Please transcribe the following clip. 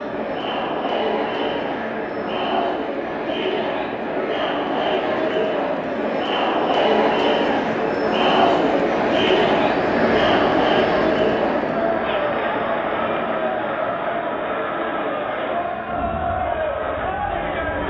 (no speech)